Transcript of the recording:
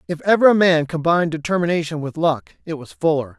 If ever a man combined determination with luck, it was Fuller.